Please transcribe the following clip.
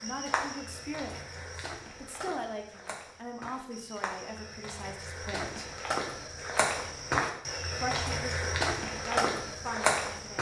Not a kindred spirit. But still, I like him. And I'm awfully sorry I ever criticized his print. That was fun.